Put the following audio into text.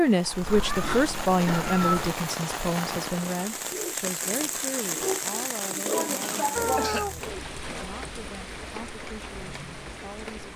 eagerness with which the first volume of Emily Dickinson's poems has been read shows very clearly that all our